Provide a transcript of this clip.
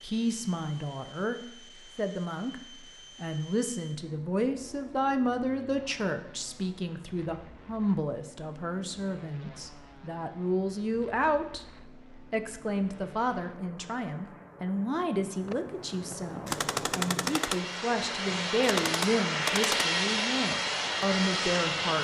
"Peace, my daughter," said the monk, "and listen to the voice of thy mother, the church, speaking through the humblest of her servants. That rules you out," exclaimed the father in triumph. "And why does he look at you so?" And deeply flushed the very rim of his curly hair. Out of their heart